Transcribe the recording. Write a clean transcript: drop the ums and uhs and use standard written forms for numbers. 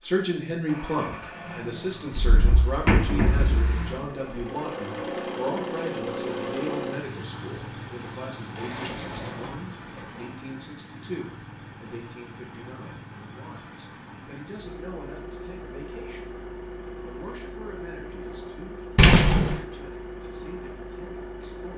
Surgeon Henry Plum and Assistant Surgeons Robert G. Hazard and John W. Lockman were all graduates of the Yale Medical School in the classes of 1861, 1862, and 1859. Wise, but he doesn't know enough to take a vacation. The worshiper of energy is too energetic to see that he cannot explore